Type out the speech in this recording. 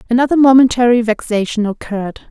Another momentary vexation occurred.